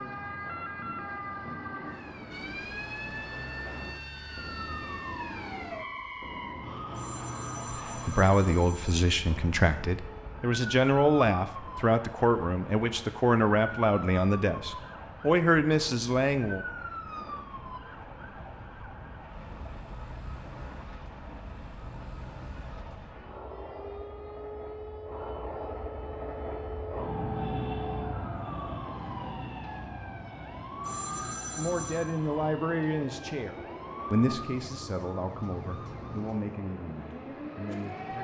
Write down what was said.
The brow of the old physician contracted. There was a general laugh throughout the courtroom, at which the coroner rapped loudly on the desk. "I heard Mrs. Langmore." More dead in the librarian's chair. When this case is settled, I'll come over and we'll make an agreement. And then